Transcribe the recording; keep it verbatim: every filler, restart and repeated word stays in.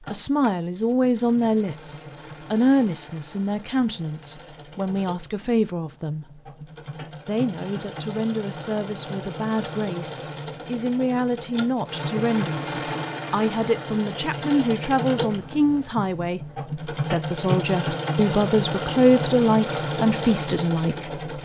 A smile is always on their lips, an earnestness in their countenance when we ask a favour of them. They know that to render a service with a bad grace is in reality not to render it. "I had it from the chaplain who travels on the King's highway," said the soldier. Two brothers were clothed alike and feasted alike.